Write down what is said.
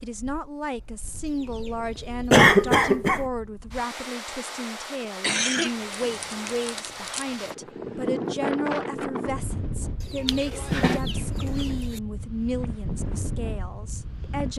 It is not like a single large animal darting forward with rapidly twisting tail and leaving a wake and waves behind it, but a general effervescence that makes the depths gleam with millions of scales. The edge